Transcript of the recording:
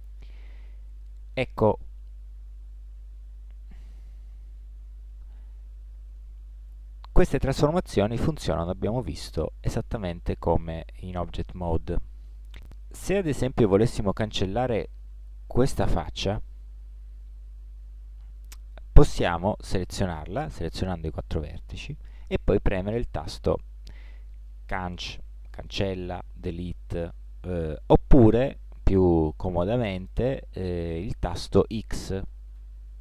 Ecco, queste trasformazioni funzionano, abbiamo visto, esattamente come in Object Mode. Se ad esempio volessimo cancellare questa faccia, possiamo selezionarla, selezionando i 4 vertici, e poi premere il tasto cancella, delete, oppure più comodamente il tasto X